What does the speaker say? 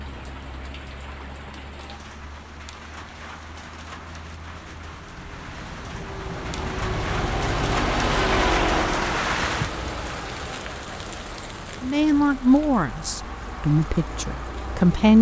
A man like Morris in the picture, companion